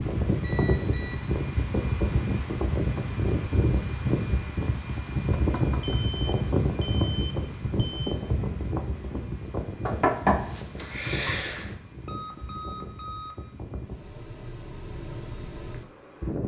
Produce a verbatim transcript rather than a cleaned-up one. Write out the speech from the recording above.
(no speech)